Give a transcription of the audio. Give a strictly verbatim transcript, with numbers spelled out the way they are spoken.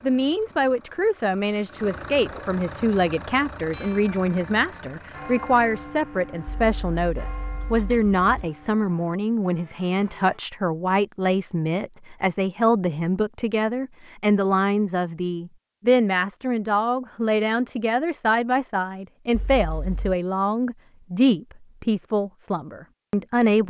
The means by which Crusoe managed to escape from his two-legged captors and rejoin his master requires separate and special notice. Was there not a summer morning when his hand touched her white lace mitt as they held the hymn book together, and the lines of the "Then master and dog lay down together side by side, and fell into a long, deep, peaceful slumber," and unable